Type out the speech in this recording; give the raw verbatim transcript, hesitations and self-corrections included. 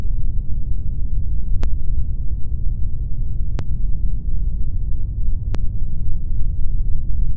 (no speech)